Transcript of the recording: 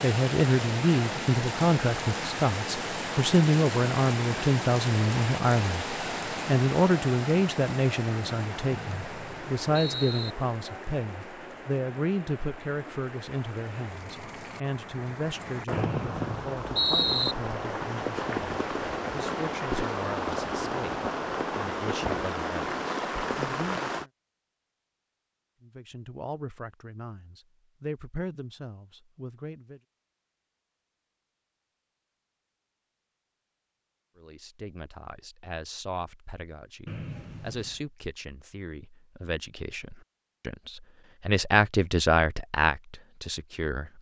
They had entered indeed into a contract with the Scots for sending over an army of 10,000 men into Ireland; and in order to engage that nation in this undertaking, besides giving a promise of pay, they agreed to put Carrickfergus into their hands, and to invest their general with the authority quite independent of the English government. His fortunes were more or less at stake in the issue of events, and being determined conviction to all refractory minds, they prepared themselves with great vigilance. Really stigmatized as soft pedagogy, as a soup kitchen theory of education, and his active desire to act to secure